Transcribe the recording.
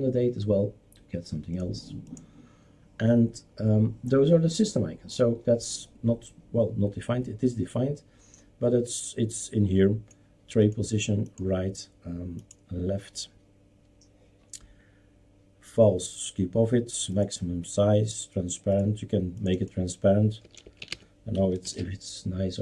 the date as well to get something else. And those are the system icons. So that's not defined. It is defined, but it's in here. Tray position, right, left, false, skip off it, maximum size, transparent. You can make it transparent. I know if it's nice